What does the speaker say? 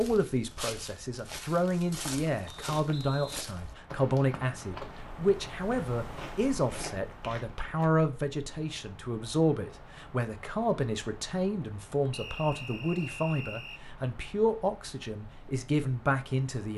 All of these processes are throwing into the air carbon dioxide, carbonic acid, which, however, is offset by the power of vegetation to absorb it, where the carbon is retained and forms a part of the woody fibre, and pure oxygen is given back into the